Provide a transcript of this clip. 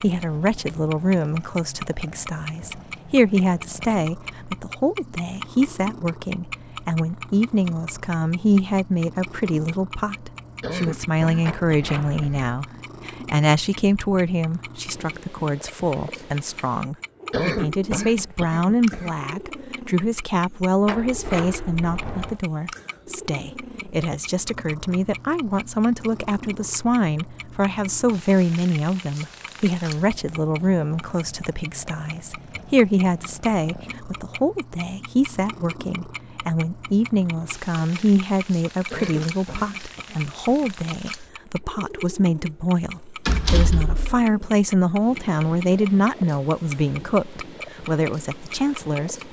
He had a wretched little room close to the pigsties. Here he had to stay, but the whole day he sat working, and when evening was come he had made a pretty little pot. She was smiling encouragingly now, and as she came toward him she struck the chords full and strong. He painted his face brown and black, drew his cap well over his face, and knocked at the door. "Stay, it has just occurred to me that I want someone to look after the swine, for I have so very many of them." He had a wretched little room close to the pigsties. Here he had to stay, but the whole day he sat working, and when evening was come he had made a pretty little pot, and the whole day the pot was made to boil. There was not a fireplace in the whole town where they did not know what was being cooked, whether it was at the Chancellor's